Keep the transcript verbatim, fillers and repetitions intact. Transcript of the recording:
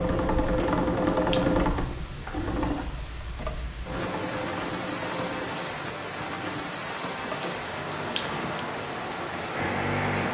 (no speech)